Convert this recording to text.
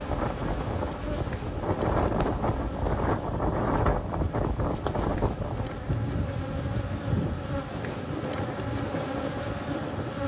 (no speech)